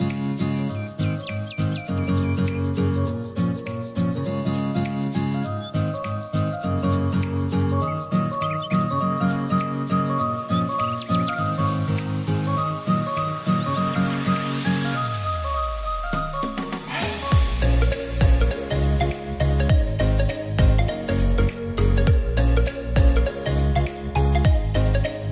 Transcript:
(no speech)